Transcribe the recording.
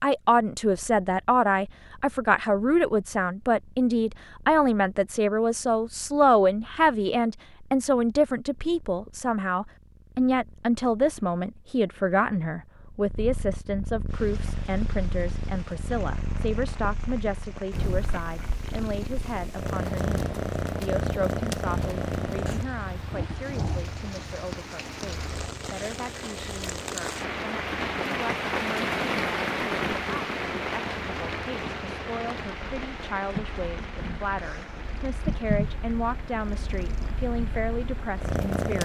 I oughtn't to have said that, ought I? I forgot how rude it would sound, but, indeed, I only meant that Saber was so slow and heavy and so indifferent to people, somehow, and yet, until this moment, he had forgotten her. With the assistance of proofs and printers and Priscilla, Saber stalked majestically to her side and laid his head upon her knee. Theo stroked him softly, raising her eyes quite seriously to Mr. Oglethorpe's face. Better that he should meet her to spoil her pretty childish ways with flattery, missed the carriage, and walked down the street, feeling fairly depressed in spirit.